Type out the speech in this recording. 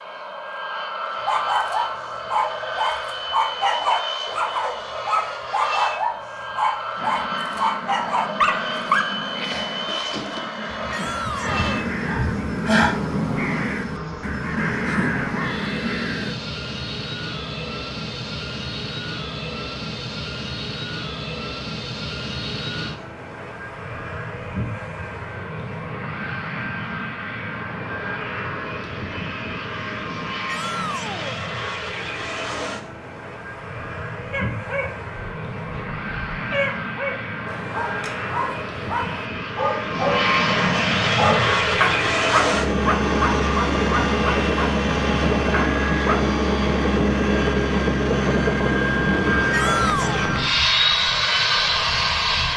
(no speech)